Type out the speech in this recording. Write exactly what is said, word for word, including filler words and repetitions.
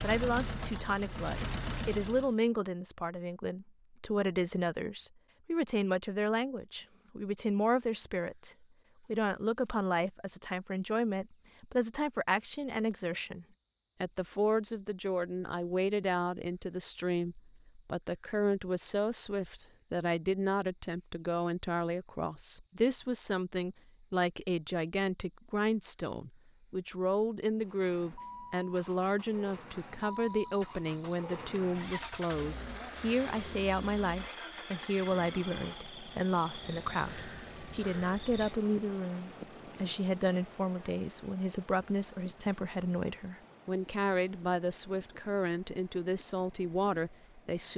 but I belong to Teutonic blood. It is little mingled in this part of England to what it is in others. We retain much of their language. We retain more of their spirit. We do not look upon life as a time for enjoyment, but as a time for action and exertion. At the fords of the Jordan, I waded out into the stream, but the current was so swift that I did not attempt to go entirely across. This was something like a gigantic grindstone, which rolled in the groove and was large enough to cover the opening when the tomb was closed. Here I stay out my life, and here will I be buried, and lost in the crowd. She did not get up and leave the room, as she had done in former days when his abruptness or his temper had annoyed her. When carried by the swift current into this salty water, they soon